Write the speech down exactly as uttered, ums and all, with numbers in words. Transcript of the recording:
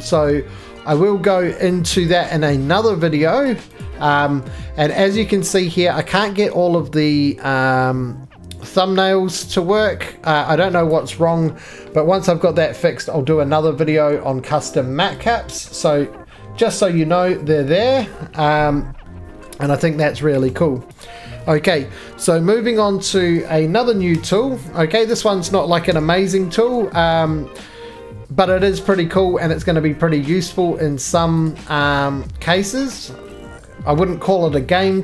So I will go into that in another video. Um, and as you can see here, I can't get all of the um, thumbnails to work. uh, I don't know what's wrong, but once I've got that fixed, I'll do another video on custom matte caps. So just so you know, they're there, um, and I think that's really cool. Okay, so moving on to another new tool. Okay, this one's not like an amazing tool, um, but it is pretty cool, and it's going to be pretty useful in some um, cases. I wouldn't call it a game